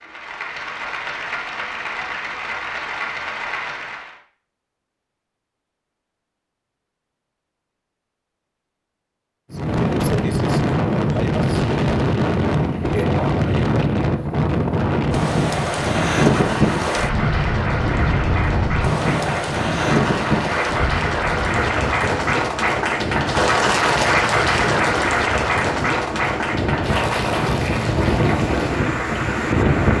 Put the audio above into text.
(no speech)